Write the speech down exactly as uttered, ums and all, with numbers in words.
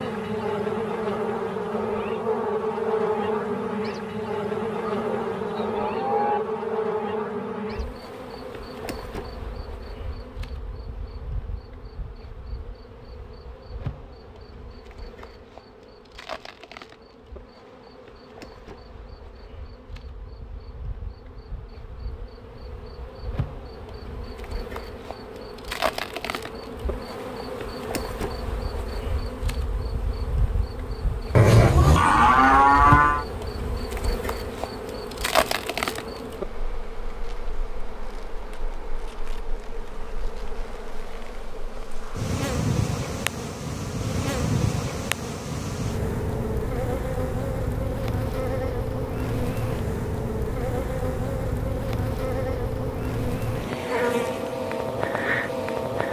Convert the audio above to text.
(no speech)